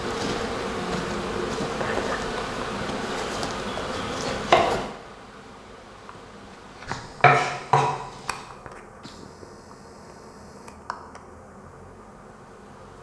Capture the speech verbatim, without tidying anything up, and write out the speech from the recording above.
(no speech)